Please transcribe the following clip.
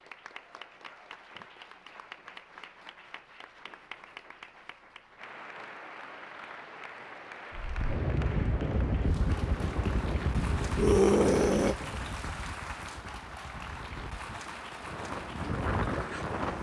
(no speech)